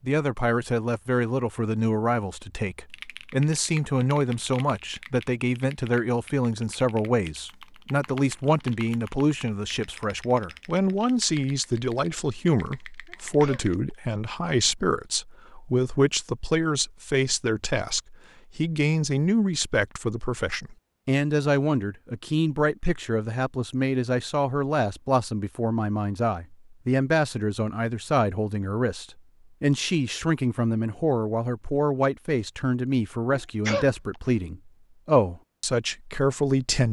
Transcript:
The other pirates had left very little for the new arrivals to take, and this seemed to annoy them so much that they gave vent to their ill feelings in several ways, not the least wanton being the pollution of the ship's fresh water. When one sees the delightful humor, fortitude, and high spirits with which the players face their task, he gains a new respect for the profession. And as I wondered, a keen, bright picture of the hapless maid as I saw her last blossomed before my mind's eye, the ambassadors on either side holding her wrist, and she shrinking from them in horror while her poor white face turned to me for rescue and desperate pleading. Oh, such carefully tended